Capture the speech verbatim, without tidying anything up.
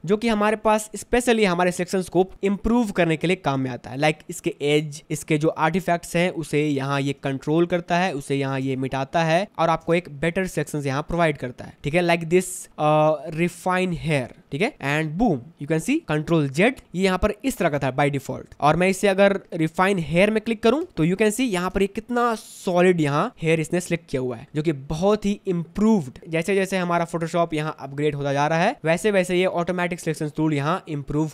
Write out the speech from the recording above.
जो कि हमारे पास स्पेशली हमारे सिलेक्शन स्कोप इंप्रूव करने के लिए काम में आता है। लाइक इसके एज, इसके जो आर्टिफैक्ट्स हैं उसे यहाँ ये कंट्रोल करता है, उसे यहाँ ये मिटाता है और आपको एक बेटर सिलेक्शन यहाँ प्रोवाइड करता है। ठीक है, लाइक दिस रिफाइन हेयर। ठीक है, and boom you can C control Z, ये यहाँ पर इस तरह का था बाय डिफॉल्ट। और मैं इसे अगर रिफाइन हेयर में क्लिक करूं तो यू कैन सी यहाँ पर ये कितना सॉलिड यहाँ हेयर इसने सिलेक्ट किया हुआ है, जो कि बहुत ही इंप्रूव्ड। जैसे जैसे हमारा फोटोशॉप यहाँ अपग्रेड होता जा रहा है वैसे वैसे ये ऑटोमेटिक सिलेक्शन टूल यहाँ इंप्रूव